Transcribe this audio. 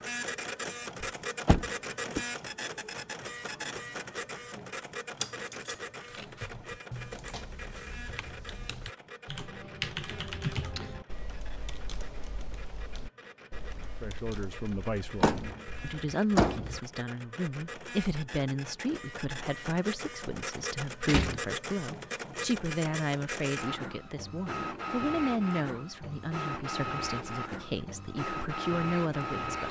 Fresh orders from the Viceroy. But it is unlucky this was done in a room. If it had been in the street, we could have had 5 or 6 witnesses to have proved the first blow. Cheaper than, I am afraid, we took it this one. For when a man knows, from the unhappy circumstances of the case, that you can procure no other witness but